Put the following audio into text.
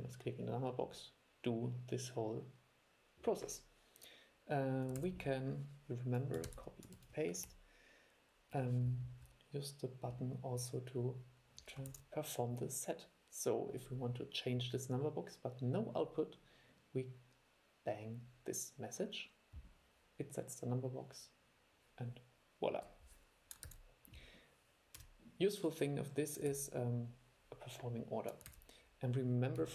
Let's click in the number box, do this whole process. We can, remember, copy, paste, use the button also to perform the set. So if we want to change this number box but no output, we bang this message, it sets the number box, and voila. Useful thing of this is a performing order. And remember,